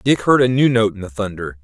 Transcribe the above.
Dick heard a new note in the thunder.